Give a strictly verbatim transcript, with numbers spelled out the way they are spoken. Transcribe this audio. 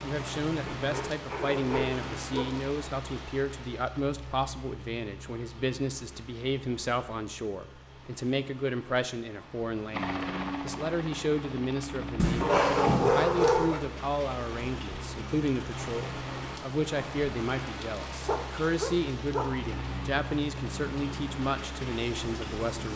You have shown that the best type of fighting man of the sea knows how to appear to the utmost possible advantage when his business is to behave himself on shore, and to make a good impression in a foreign land. This letter he showed to the Minister of the Navy, who highly approved of all our arrangements, including the patrol, of which I feared they might be jealous. Courtesy and good breeding. The Japanese can certainly teach much to the nations of the Western